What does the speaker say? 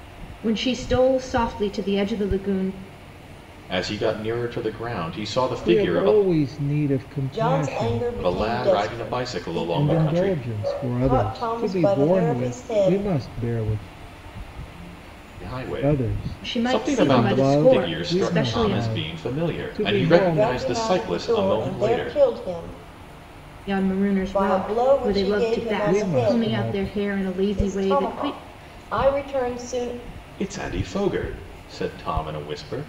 when she stole softly to the edge of the lagoon. As he got nearer to the ground, he saw the figure of always need of compassion, a lad riding a bicycle along the country. For others. To be born with, we must bear with the highway. Others. Something about the figure struck Tom as being familiar, and he recognized the cyclist a moment later. Beyond Marooner's Rock, where they loved to bask, combing out their hair in a lazy way that I returned soon. It's Andy Foger, said Tom in a whisper.